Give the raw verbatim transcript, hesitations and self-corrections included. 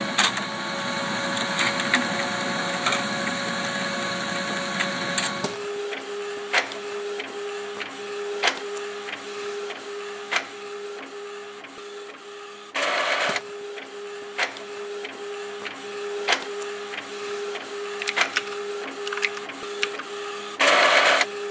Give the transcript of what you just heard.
(no speech)